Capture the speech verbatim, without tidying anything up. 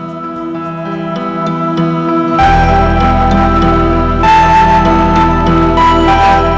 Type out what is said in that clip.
(no speech)